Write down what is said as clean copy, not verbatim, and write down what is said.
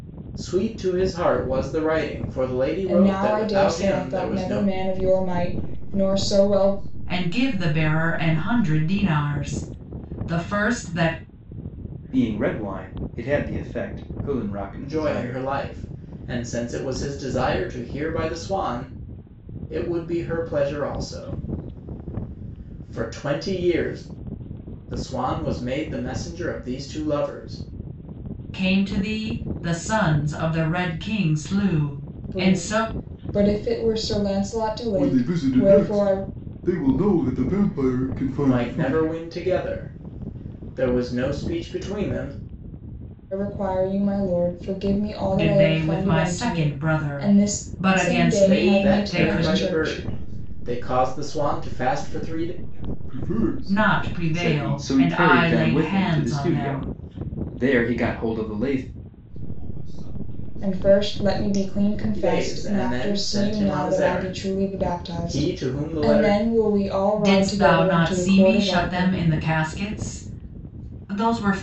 Sweet to his heart was the writing, for the lady wrote that without him there was no man of your might, nor so well. And give the bearer 100 dinars. The first that... Being red wine, it had the effect Höllenrachen joy in her life, and since it was his desire to hear by the swan, it would be her pleasure also. For 20 years, the swan was made the messenger of these two lovers. Came to thee, the sons of the Red King slew, and so... But if it were Sir Lancelot du Lake, wherefore they will know that the vampire can find... Might never win together. There was no speech between them. I require you, my lord, forgive me all that I have with my second brother, and this but against me that they could... They caused the swan to fast for 3 days. Not prevail, so and I laid hands on them. There he got hold of the lathe. And first let me be clean confessed, and after see you now that I be truly baptized. He to whom the letter... And then will we all ride together. Didst thou not see me shut them in the caskets? Those were